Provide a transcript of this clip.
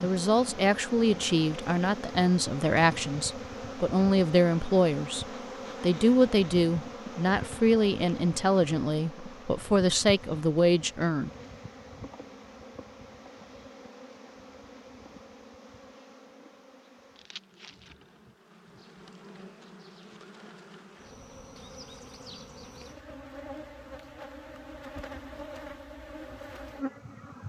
The results actually achieved are not the ends of their actions, but only of their employers. They do what they do, not freely and intelligently, but for the sake of the wage earned.